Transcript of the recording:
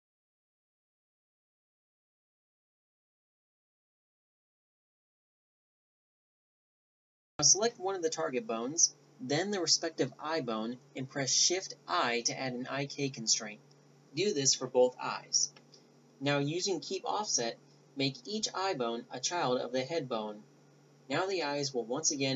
Now select one of the target bones, then the respective eye bone, and press Shift-I to add an IK constraint. Do this for both eyes. Now using Keep Offset, make each eye bone a child of the head bone. Now the eyes will once again